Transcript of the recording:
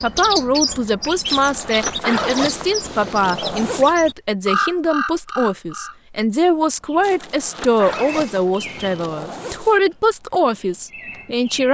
Papa wrote to the postmaster, and Ernestine's papa inquired at the Hindon post office, and there was quite a stir over the lost traveler. "Horrid post office!" and she